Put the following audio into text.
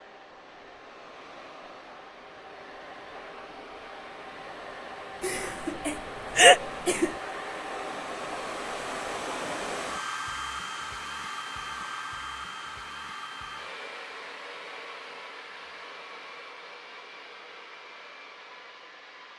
(no speech)